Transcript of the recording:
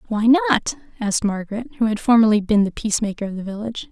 "Why not?" asked Margaret, who had formerly been the peacemaker of the village.